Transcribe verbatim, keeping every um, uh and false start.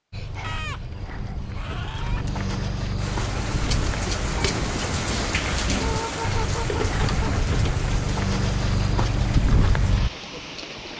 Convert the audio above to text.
(no speech)